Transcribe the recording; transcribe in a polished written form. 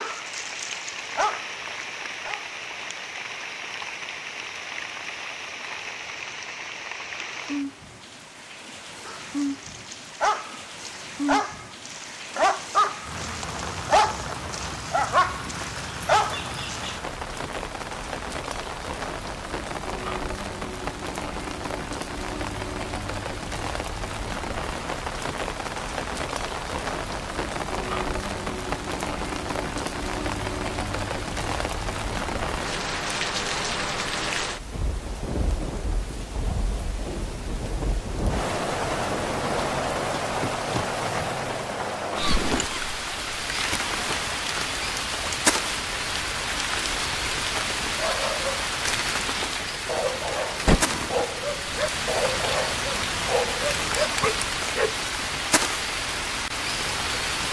(no speech)